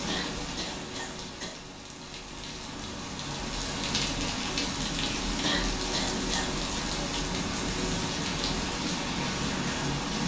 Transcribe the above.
(no speech)